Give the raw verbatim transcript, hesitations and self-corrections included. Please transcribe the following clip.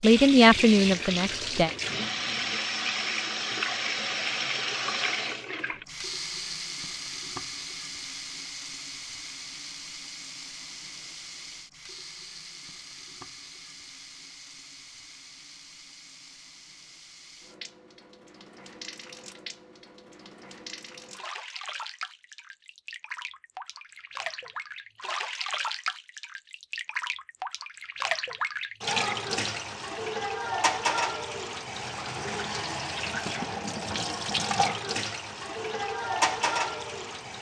Late in the afternoon of the next day,